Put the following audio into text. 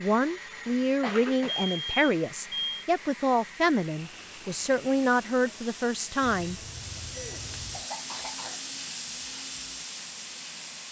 One, clear, ringing, and imperious, yet withal feminine, was certainly not heard for the first time.